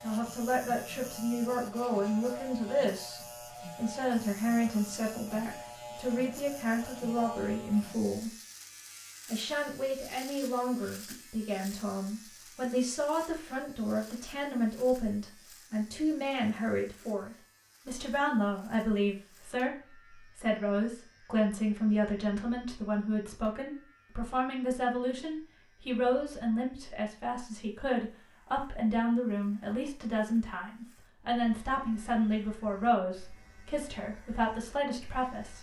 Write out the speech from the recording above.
I'll have to let that trip to New York go and look into this. And Senator Harrington settled back to read the account of the robbery in full. "I shan't wait any longer," began Tom, when they saw the front door of the tenement opened, and 2 men hurried forth. "Mr. Brownlow, I believe, sir," said Rose, glancing from the other gentleman to the one who had spoken. Performing this evolution, he rose and limped as fast as he could up and down the room at least a dozen times, and then stopping suddenly before Rose, kissed her without the slightest preface,